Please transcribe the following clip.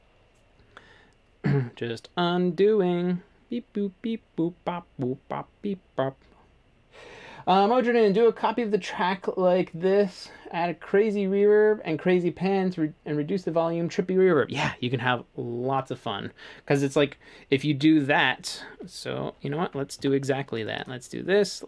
Just undoing. Beep boop beep boop bop boop bop beep bop. Mojang, do a copy of the track like this, add a crazy reverb and crazy pans, and reduce the volume, trippy reverb. Yeah, you can have lots of fun. Because it's like, if you do that, so, you know what, let's do exactly that. Let's do this,